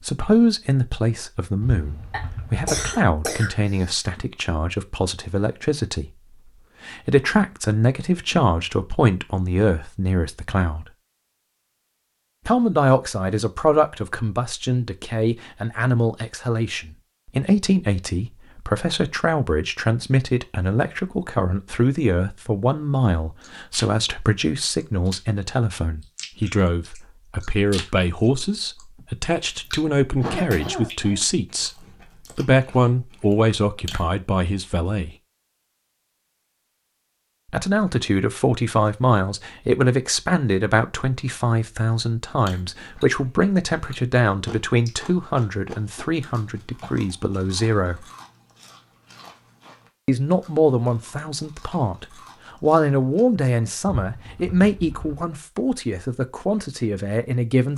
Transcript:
Suppose in the place of the moon we have a cloud containing a static charge of positive electricity. It attracts a negative charge to a point on the Earth nearest the cloud. Carbon dioxide is a product of combustion, decay, and animal exhalation. In 1880, Professor Trowbridge transmitted an electrical current through the Earth for 1 mile so as to produce signals in a telephone. He drove a pair of bay horses attached to an open carriage with 2 seats, the back one always occupied by his valet. At an altitude of 45 miles, it will have expanded about 25,000 times, which will bring the temperature down to between 200 and 300 degrees below zero. It is not more than 1,000th part, while in a warm day in summer, it may equal 1/40th of the quantity of air in a given